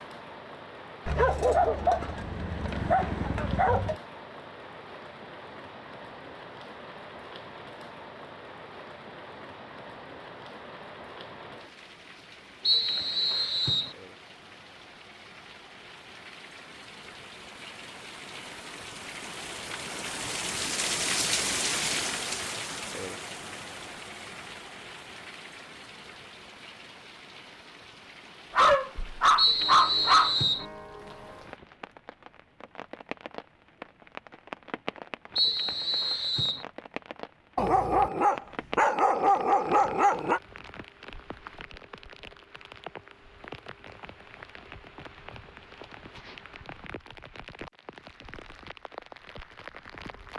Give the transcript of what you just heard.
(no speech)